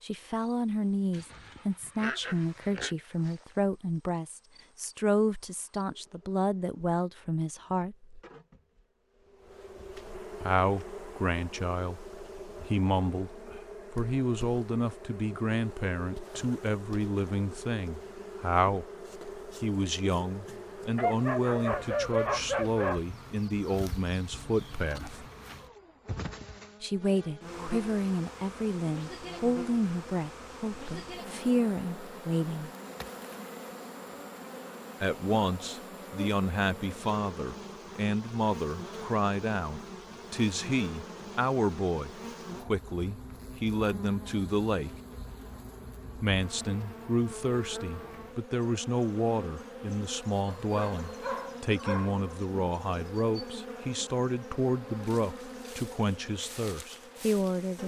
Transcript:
She fell on her knees and, snatching the kerchief from her throat and breast, strove to staunch the blood that welled from his heart. "How, grandchild," he mumbled, for he was old enough to be grandparent to every living thing. "How?" He was young and unwilling to trudge slowly in the old man's footpath. She waited, quivering in every limb, holding her breath, hoping, fearing, waiting. At once, the unhappy father and mother cried out, "'Tis he, our boy!" Quickly, he led them to the lake. Manston grew thirsty, but there was no water in the small dwelling. Taking one of the rawhide ropes, he started toward the brook to quench his thirst. He ordered